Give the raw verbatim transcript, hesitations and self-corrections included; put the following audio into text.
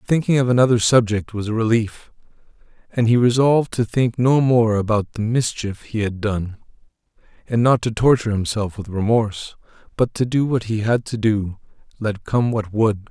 Thinking of another subject was a relief, and he resolved to think no more about the mischief he had done, and not to torture himself with remorse, but to do what he had to do, let come what would.